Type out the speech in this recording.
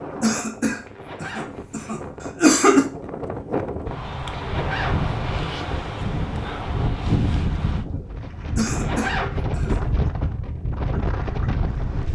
(no speech)